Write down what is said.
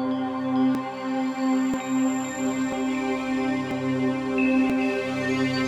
(no speech)